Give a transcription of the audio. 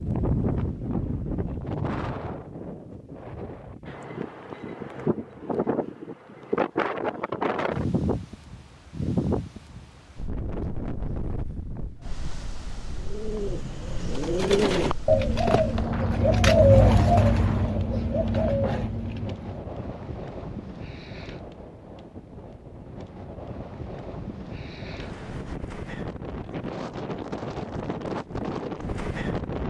(no speech)